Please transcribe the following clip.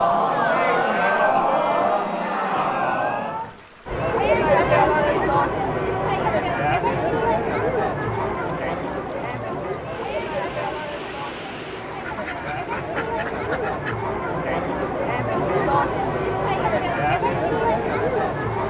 (no speech)